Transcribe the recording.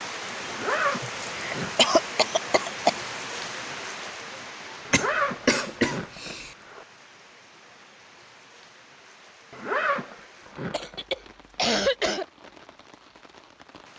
(no speech)